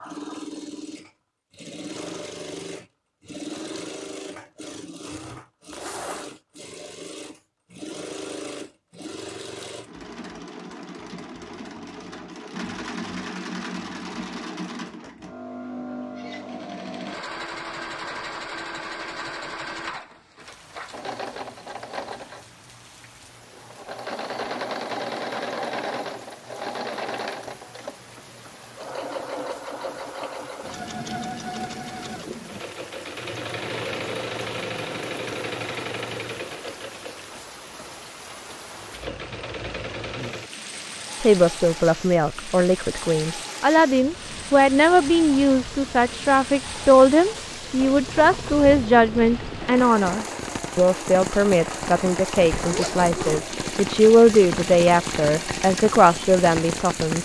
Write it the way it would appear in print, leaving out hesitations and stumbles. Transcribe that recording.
Sabers were full of milk or liquid cream. Aladdin, who had never been used to such traffic, told him he would trust to his judgment and honor. Will still permit cutting the cakes into slices, which you will do the day after, as the crust will then be softened.